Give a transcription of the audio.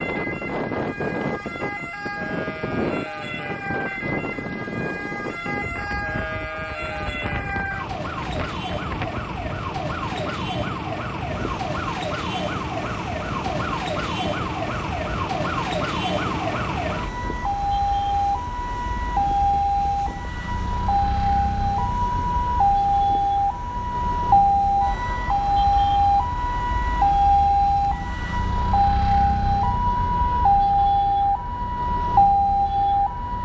(no speech)